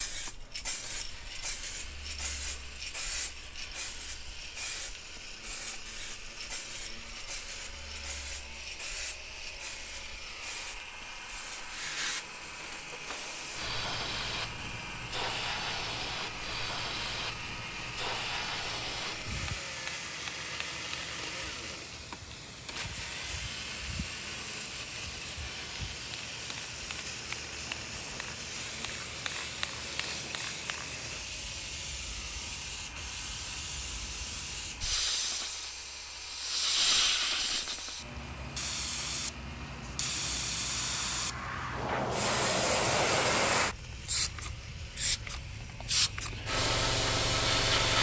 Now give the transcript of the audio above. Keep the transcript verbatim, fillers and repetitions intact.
(no speech)